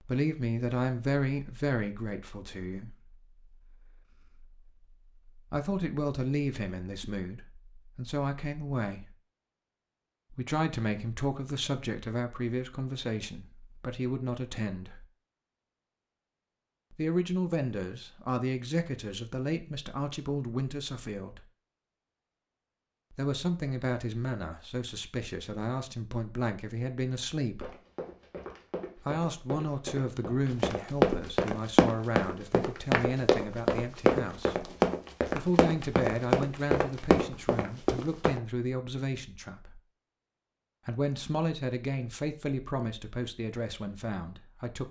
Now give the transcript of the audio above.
Believe me that I am very, very grateful to you." I thought it well to leave him in this mood, and so I came away. We tried to make him talk of the subject of our previous conversation, but he would not attend. The original vendors are the executors of the late Mr. Archibald Winter Suffield. There was something about his manner so suspicious that I asked him point blank if he had been asleep. I asked one or two of the grooms and helpers whom I saw around if they could tell me anything about the empty house. Before going to bed, I went round to the patient's room and looked in through the observation trap. And when Smollett had again faithfully promised to post the address when found, I took